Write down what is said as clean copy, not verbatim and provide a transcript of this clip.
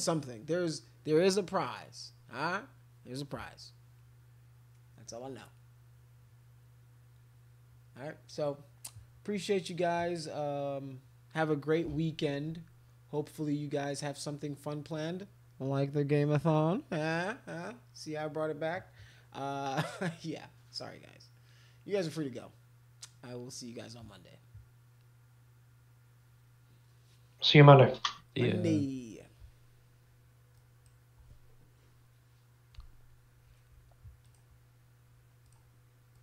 something. There is a prize. Huh? There's a prize. That's all I know. All right. So appreciate you guys. Have a great weekend. Hopefully you guys have something fun planned, like the Game-a-thon. See how I brought it back? Yeah. Sorry, guys. You guys are free to go. I will see you guys on Monday. See you Monday. Monday.